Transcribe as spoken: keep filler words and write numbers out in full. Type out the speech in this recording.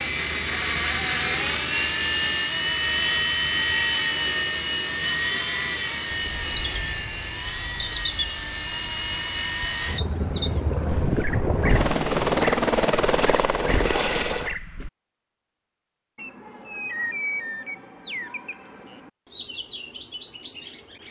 (no speech)